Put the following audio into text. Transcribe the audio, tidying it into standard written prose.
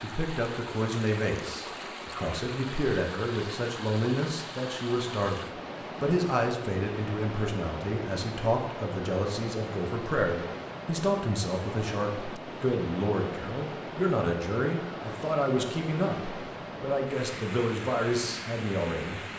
He picked up the cloisonné vase. Crockstead he peered at her with such loneliness that she was startled. But his eyes faded into impersonality as he talked of the jealousies of Gopher Prairie. He stopped himself with a sharp, "Good Lord, Carol, you're not a jury. I thought I was keeping up, but I guess the village virus had me already."